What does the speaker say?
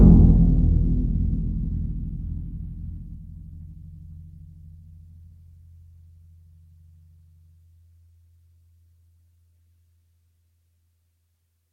(no speech)